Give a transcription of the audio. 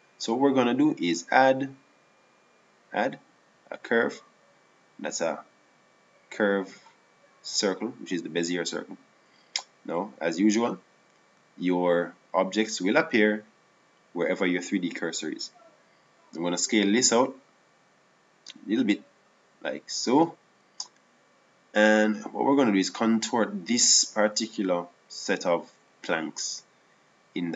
So what we're going to do is add a curve. That's a curve circle, which is the Bezier circle. Now, as usual, your objects will appear wherever your 3D cursor is. I'm going to scale this out a little bit, like so. And what we're going to do is contort this particular set of planks